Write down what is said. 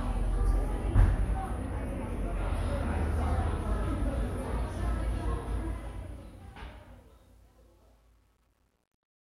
(no speech)